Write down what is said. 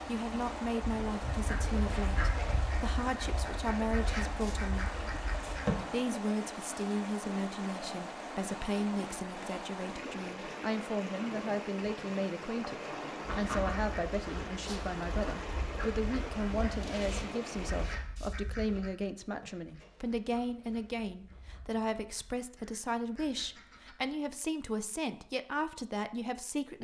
You have not made my life pleasant to me of late, the hardships which our marriage has brought on me. These words were stinging his imagination, as a pain makes an exaggerated dream. I informed him that I have been lately made acquainted, and so I have by Betty, and she by my brother, with the weak and wanton airs he gives himself of declaiming against matrimony. And again, that I have expressed a decided wish, and you have seemed to assent, yet after that you have secretly